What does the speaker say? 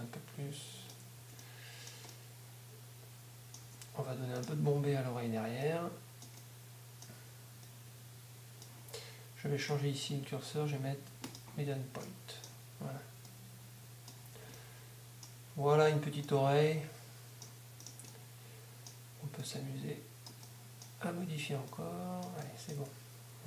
un peu plus. On va donner un peu de bombé à l'oreille derrière. Je vais changer ici le curseur, je vais mettre Midden Point. Voilà. Voilà une petite oreille. On peut s'amuser à modifier encore. Allez, c'est bon.